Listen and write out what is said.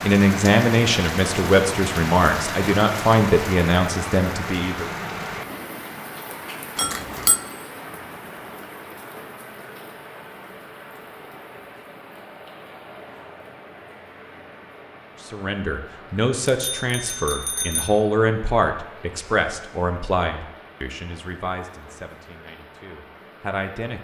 In an examination of Mr. Webster's remarks, I do not find that he announces them to be either. Surrender. No such transfer, in whole or in part, expressed or implied. The Constitution is revised in 1792, had identical